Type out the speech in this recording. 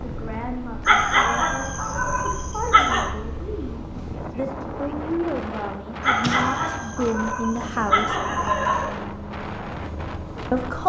The grandmother however could hardly believe that her real mommy had not been in the house.